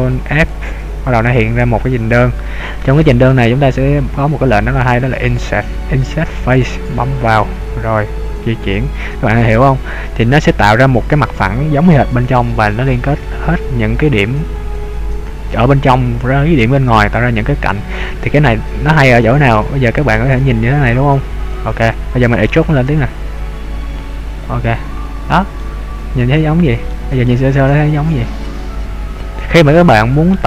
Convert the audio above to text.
F, bắt đầu nó hiện ra một cái trình đơn. Trong cái trình đơn này chúng ta sẽ có một cái lệnh rất là hay, đó là insert face, bấm vào rồi di chuyển. Các bạn hiểu không? Thì nó sẽ tạo ra một cái mặt phẳng giống như hệt bên trong, và nó liên kết hết những cái điểm ở bên trong với cái điểm bên ngoài, tạo ra những cái cạnh. Thì cái này nó hay ở chỗ nào? Bây giờ các bạn có thể nhìn như thế này đúng không? Ok, bây giờ mình extrude nó lên tiếng này. Ok, đó, nhìn thấy giống gì? Bây giờ nhìn sơ sơ nó thấy giống gì? Khi mà các bạn muốn